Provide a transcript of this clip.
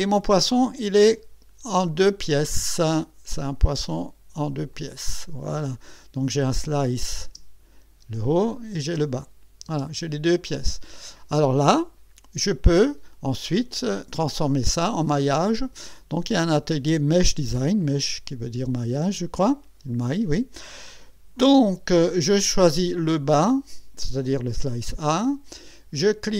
Et mon poisson, il est en 2 pièces. C'est un poisson en 2 pièces. Voilà. Donc j'ai un slice, le haut et j'ai le bas. Voilà, j'ai les 2 pièces. Alors là, je peux ensuite transformer ça en maillage. Donc il y a un atelier Mesh Design, Mesh qui veut dire maillage, je crois. Maille, oui. Donc je choisis le bas, c'est-à-dire le slice A. Je clique